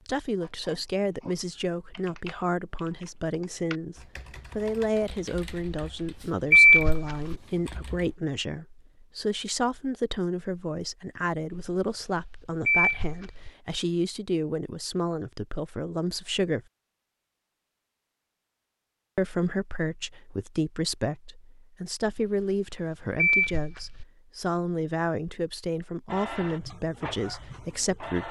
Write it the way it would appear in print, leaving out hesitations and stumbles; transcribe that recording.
Duffy looked so scared that Mrs. Joe could not be hard upon his budding sins, for they lay at his overindulgent mother's door-line in a great measure. So she softened the tone of her voice and added, with a little slap on the fat hand, as she used to do when it was small enough to pilfer lumps of sugar from her perch with deep respect, and Stuffy relieved her of her empty jugs, solemnly vowing to abstain from all fermented beverages except root